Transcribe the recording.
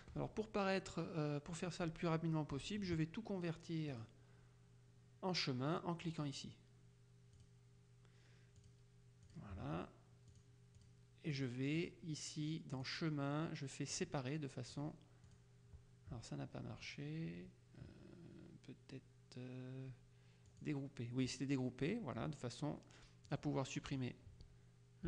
Alors pour faire ça le plus rapidement possible, je vais tout convertir en chemin en cliquant ici. Voilà. Et je vais ici dans chemin, je fais séparer de façon... Alors ça n'a pas marché. Peut-être dégrouper. Oui, c'était dégroupé, voilà, de façon à pouvoir supprimer